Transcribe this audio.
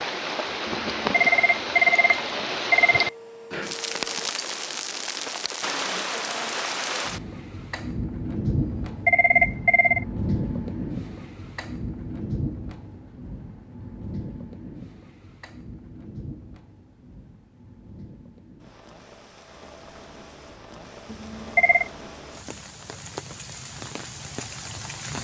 (no speech)